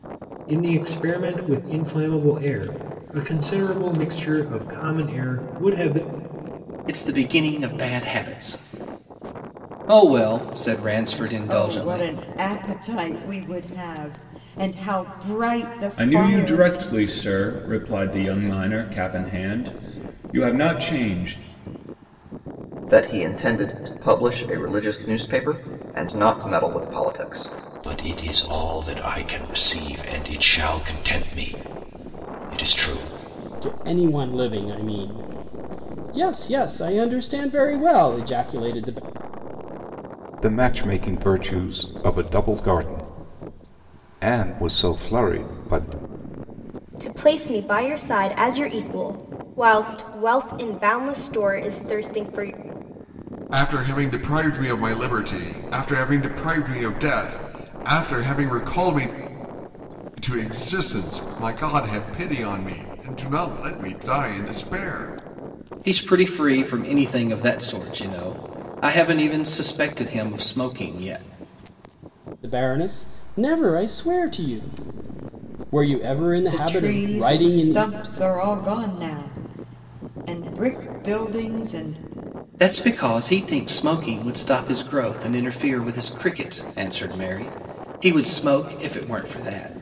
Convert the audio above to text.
In the experiment with inflammable air, a considerable mixture of common air would have been... It's the beginning of bad habits. Oh well, said Ransford indulgently. Oh, what an appetite we would have, and how bright the fire... I knew you directly, sir, replied the young miner, cap in hand. You have not changed. That he intended to publish a religious newspaper, and not to meddle with politics. But it is all that I can receive, and it shall content me. It is true. To anyone living, I mean. Yes, I understand very well, ejaculated the matchmaking virtues of a double garden. Anne was so flurried, but... To place me by your side as your equal, whilst wealth in boundless store is thirsting for you. After having deprived me of my liberty, after having deprived me of death, after having recalled me to existence, my God, have pity on me, and do not let me die in despair. He's pretty free from anything of that sort, you know. I haven't even suspected him of smoking yet. The Baroness? Never, I swear to you. Were you ever in the habit of riding in... The stumps are all gone now, and brick buildings and... That's because he thinks smoking would stop his growth and interfere with his cricket, answered Mary. He would smoke if it weren't for that.